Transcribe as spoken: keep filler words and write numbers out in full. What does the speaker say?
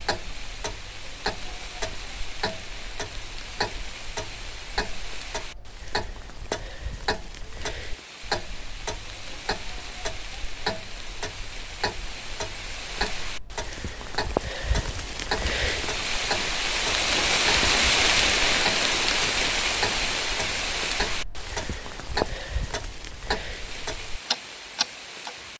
(no speech)